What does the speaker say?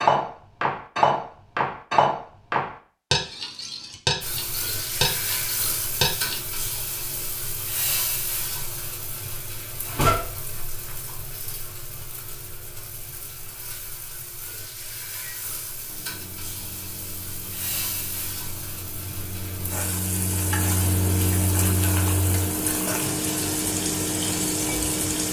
(no speech)